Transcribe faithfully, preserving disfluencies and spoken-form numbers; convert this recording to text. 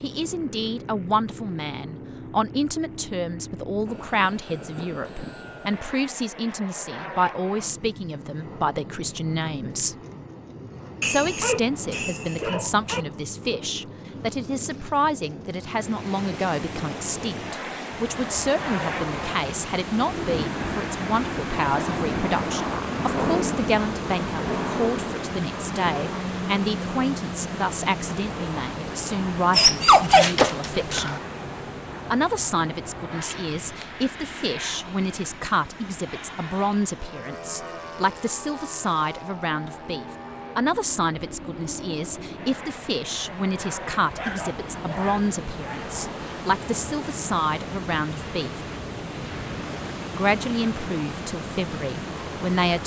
He is indeed a wonderful man, on intimate terms with all the crowned heads of Europe, and proves his intimacy by always speaking of them by their Christian names. So extensive has been the consumption of this fish that it is surprising that it has not long ago become extinct, which would certainly have been the case had it not been for its wonderful powers of reproduction. Of course, the gallant banker called for it the next day, and the acquaintance thus accidentally made soon ripened into mutual affection. Another sign of its goodness is, if the fish, when it is cut, exhibits a bronze appearance, like the silver side of a round of beef. Another sign of its goodness is, if the fish, when it is cut, exhibits a bronze appearance, like the silver side of a round of beef. Gradually improved till February, when they are